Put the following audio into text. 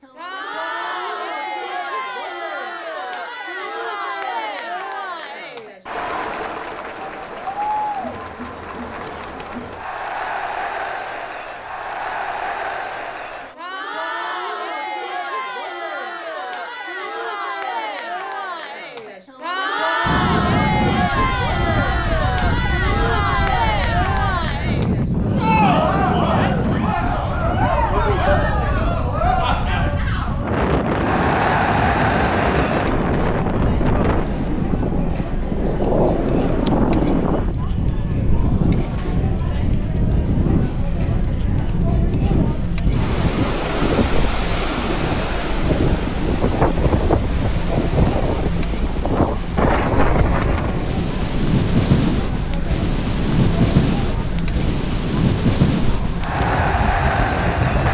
(no speech)